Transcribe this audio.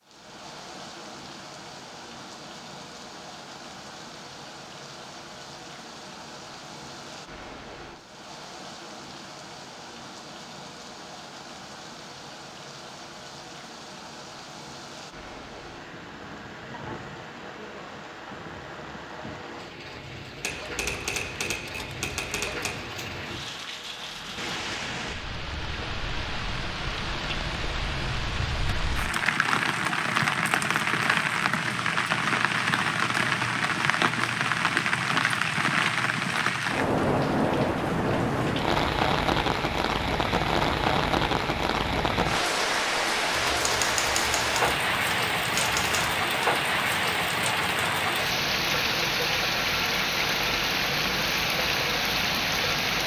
(no speech)